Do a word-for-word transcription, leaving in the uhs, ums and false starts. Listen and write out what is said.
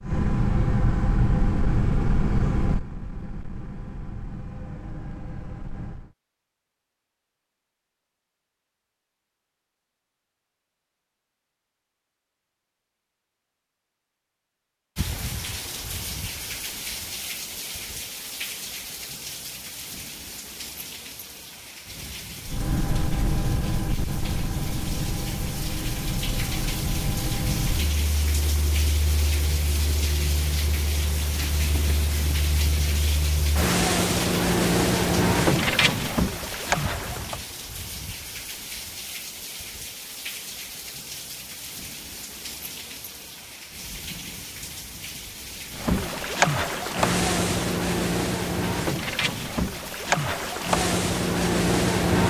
(no speech)